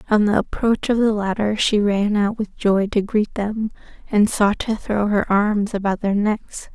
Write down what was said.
On the approach of the latter, she ran out with joy to greet them, and sought to throw her arms about their necks.